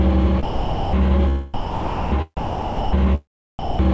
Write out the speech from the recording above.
(no speech)